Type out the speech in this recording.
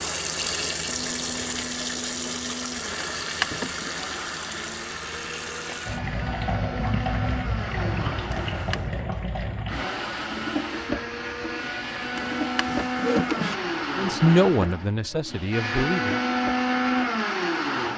Convince no one of the necessity of believing.